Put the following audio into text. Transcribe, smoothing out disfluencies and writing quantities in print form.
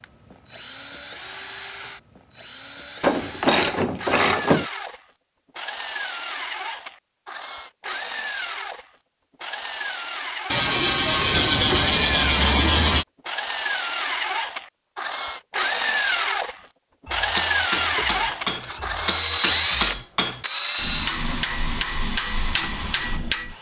(no speech)